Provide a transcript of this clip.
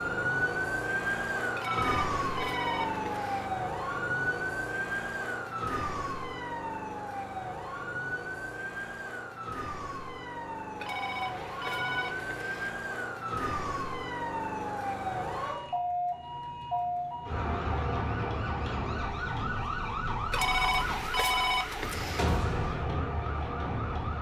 (no speech)